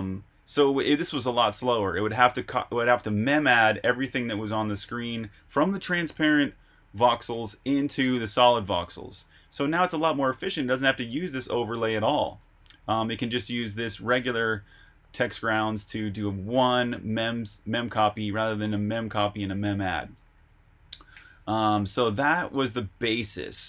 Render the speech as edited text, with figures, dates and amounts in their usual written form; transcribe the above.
So this was a lot slower. It would have to mem add everything that was on the screen from the transparent voxels into the solid voxels. So now it's a lot more efficient. It doesn't have to use this overlay at all. It can just use this regular text grounds to do one mem copy rather than a mem copy and a mem add. So that was the basis.